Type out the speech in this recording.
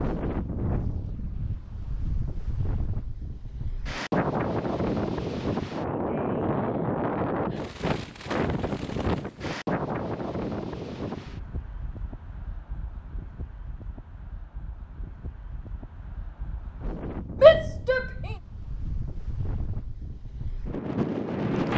Mr. Pink.